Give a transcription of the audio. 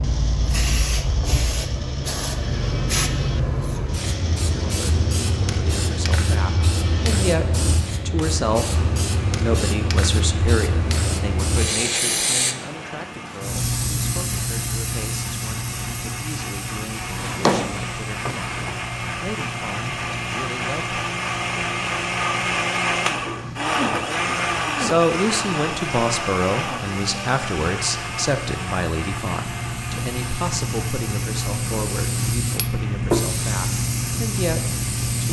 And yet, to herself, nobody was her superior. They were good-natured and unattractive girls who spoke at her to her face as one who could easily do anything that she might put in her mind. Lady Fawn really liked her. So Lucy went to Bobsborough and was afterwards accepted by Lady Fawn. To any possible putting of herself forward, needful putting of herself back, and yet